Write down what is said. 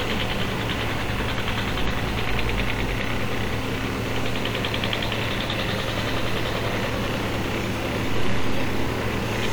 (no speech)